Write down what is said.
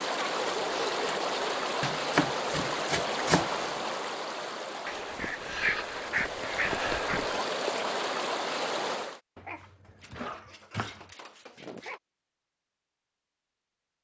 (no speech)